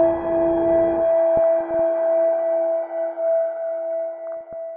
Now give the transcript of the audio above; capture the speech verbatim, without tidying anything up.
(no speech)